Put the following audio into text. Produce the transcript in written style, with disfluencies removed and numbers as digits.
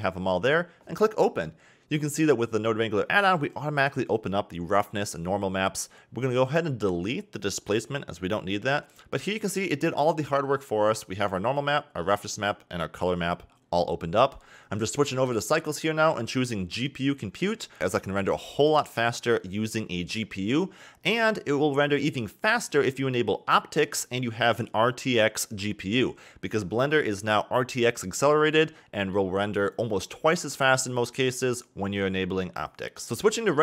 have them all there, and click Open. You can see that with the Node Wrangler add-on, we automatically open up the roughness and normal maps. We're going to go ahead and delete the displacement as we don't need that. But here you can see it did all of the hard work for us. We have our normal map, our roughness map, and our color map all opened up. I'm just switching over to cycles here now and choosing GPU compute, as I can render a whole lot faster using a GPU, and it will render even faster if you enable optics and you have an RTX GPU, because Blender is now RTX accelerated and will render almost twice as fast in most cases when you're enabling optics. So switching to